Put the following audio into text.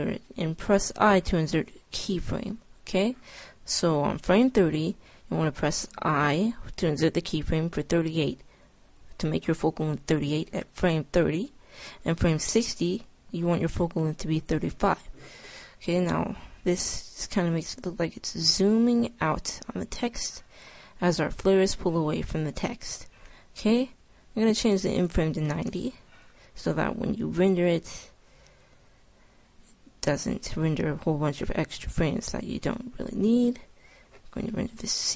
and press I to insert keyframe. Okay, so on frame 30, you want to press I to insert the keyframe for 38 to make your focal length 38 at frame 30, and frame 60 you want your focal length to be 35. Okay, now this just kind of makes it look like it's zooming out on the text as our flares pull away from the text. Okay, I'm going to change the in-frame to 90 so that when you render it, doesn't render a whole bunch of extra frames that you don't really need. I'm going to render this